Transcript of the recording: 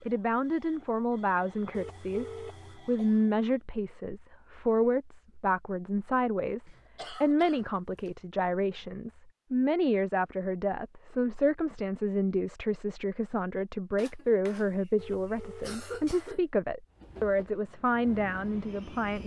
It abounded in formal bows and courtesies, with measured paces, forwards, backwards, and sideways, and many complicated gyrations. Many years after her death, some circumstances induced her sister Cassandra to break through her habitual reticence, and to speak of it. Afterwards, it was fined down into the pliant